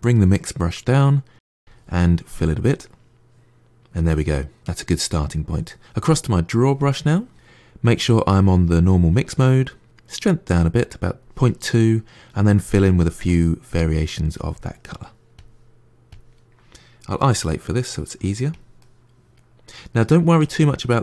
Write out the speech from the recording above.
bring the mix brush down and fill it a bit. And there we go, that's a good starting point. Across to my draw brush now. Make sure I'm on the normal mix mode, strength down a bit, about 0.2, and then fill in with a few variations of that colour. I'll isolate for this so it's easier. Now don't worry too much about